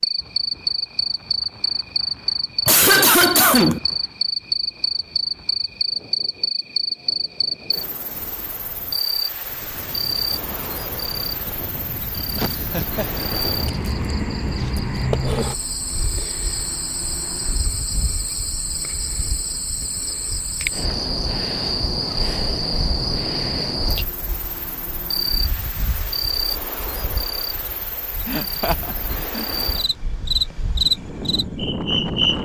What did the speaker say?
(no speech)